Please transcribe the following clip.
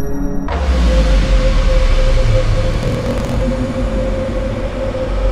(no speech)